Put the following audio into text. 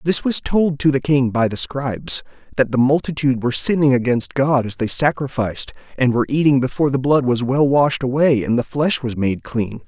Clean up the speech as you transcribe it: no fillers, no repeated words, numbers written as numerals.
This was told to the king by the scribes, that the multitude were sinning against God as they sacrificed, and were eating before the blood was well washed away and the flesh was made clean.